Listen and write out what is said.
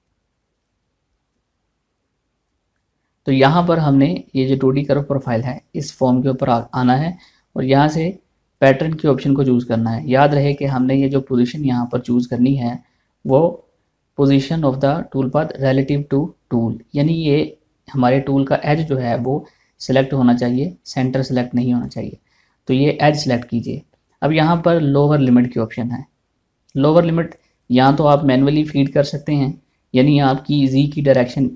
तो यहाँ पर हमने ये जो 2D कर्व प्रोफाइल है इस फॉर्म के ऊपर आना है और यहाँ से पैटर्न के ऑप्शन को चूज़ करना है। याद रहे कि हमने ये जो पोजीशन यहाँ पर चूज़ करनी है वो position of the tool path relative to tool, यानी ये हमारे टूल का एज जो है वो सिलेक्ट होना चाहिए, सेंटर सेलेक्ट नहीं होना चाहिए। तो ये एज सेलेक्ट कीजिए। अब यहाँ पर लोअर लिमिट की ऑप्शन है। लोअर लिमिट यहाँ तो आप मैनुअली फीड कर सकते हैं, यानी आपकी जी की डायरेक्शन